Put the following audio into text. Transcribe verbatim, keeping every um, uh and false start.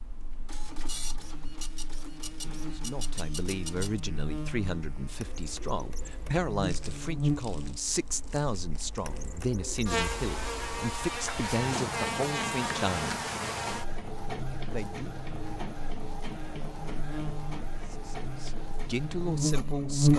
Not, I believe, originally three hundred fifty strong, paralyzed the French column six thousand strong, then ascended the hill, and fixed the gaze of the whole French army. They do. Gentle or simple,